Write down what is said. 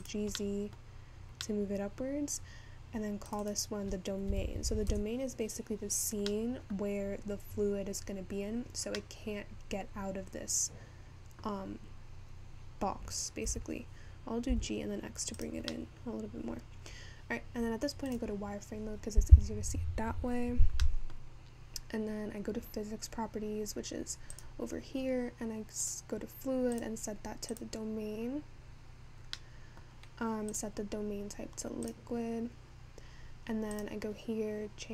GZ to move it upwards, and then call this one the domain. So the domain is basically the scene where the fluid is going to be in, so it can't get out of this box, basically. I'll do G and then X to bring it in a little bit more. Alright, and then at this point I go to wireframe mode because it's easier to see it that way. And then I go to physics properties, which is over here, and I go to fluid and set that to the domain. Set the domain type to liquid, and then I go here, change